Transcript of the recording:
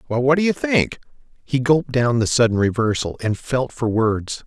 Well, what do you think? He gulped down the sudden reversal and felt for words.